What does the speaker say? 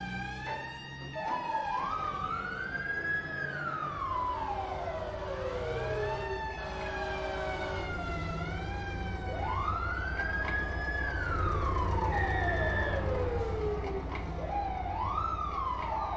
(no speech)